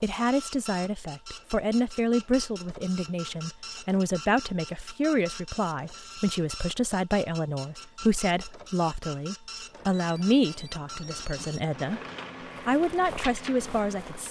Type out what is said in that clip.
It had its desired effect, for Edna fairly bristled with indignation, and was about to make a furious reply when she was pushed aside by Eleanor, who said loftily, "Allow me to talk to this person, Edna. I would not trust you as far as I could